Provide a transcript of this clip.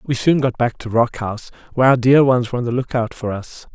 We soon got back to Rock House, where our dear ones were on the lookout for us.